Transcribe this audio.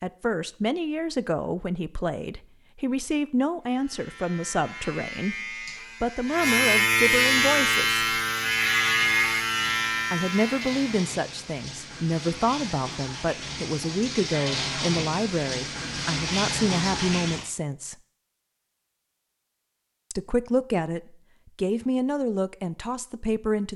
At first, many years ago when he played, he received no answer from the subterrane, but the murmur of gibbering voices. I had never believed in such things, never thought about them, but it was a week ago in the library. I have not seen a happy moment since. Just a quick look at it, gave me another look, and tossed the paper into